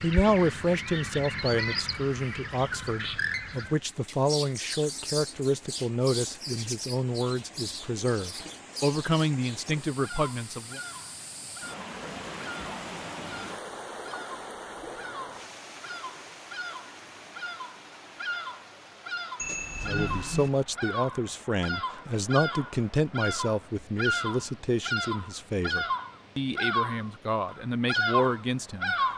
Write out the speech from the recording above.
He now refreshed himself by an excursion to Oxford, of which the following short characteristical notice in his own words is preserved. Overcoming the instinctive repugnance of I will be so much the author's friend as not to content myself with mere solicitations in his favor. Be Abraham's God, and to make war against him,